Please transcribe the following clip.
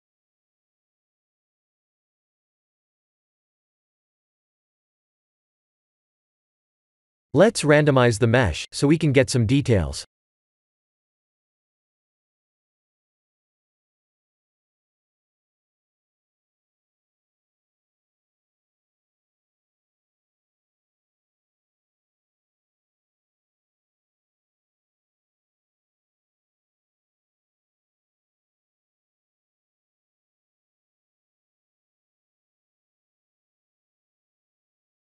Let's randomize the mesh, so we can get some details.